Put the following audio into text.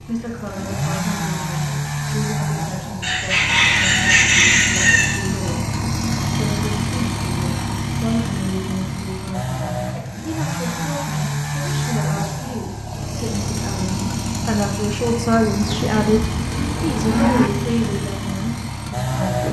Mr. And after a short silence, she added, "He's a very favourite young man."